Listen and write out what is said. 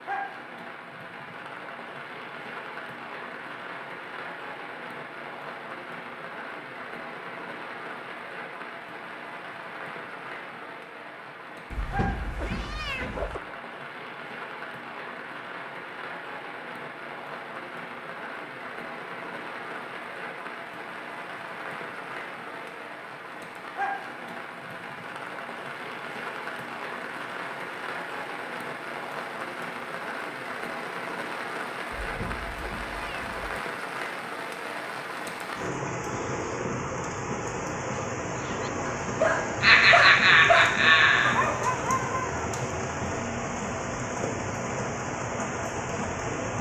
(no speech)